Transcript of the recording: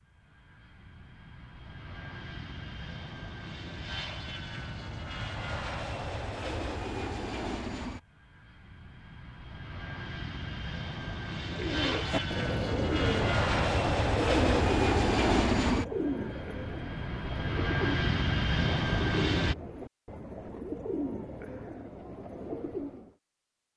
(no speech)